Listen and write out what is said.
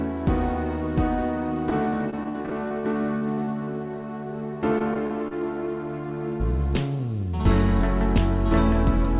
(no speech)